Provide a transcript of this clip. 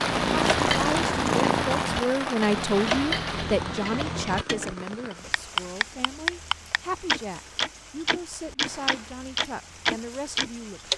Were when I told you that Johnny Chuck is a member of the squirrel family? Happy Jack, you go sit beside Johnny Chuck, and the rest of you look